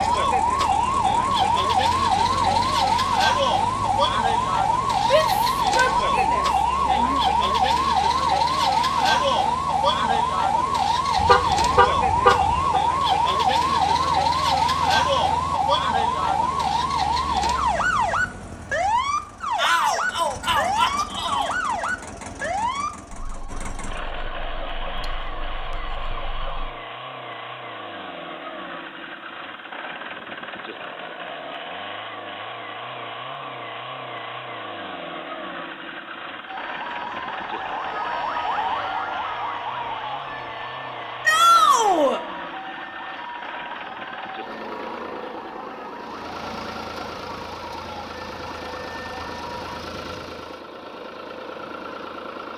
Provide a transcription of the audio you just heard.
(no speech)